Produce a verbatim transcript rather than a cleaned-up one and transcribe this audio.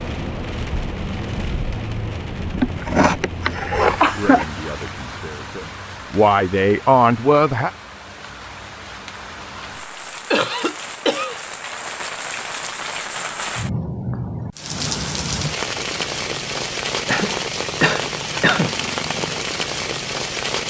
the other conspirator. Why, they aren't worth ha-